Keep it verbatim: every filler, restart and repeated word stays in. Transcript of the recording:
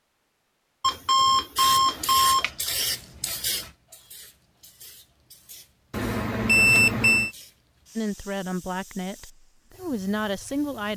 In thread on BlackKnit, there was not a single item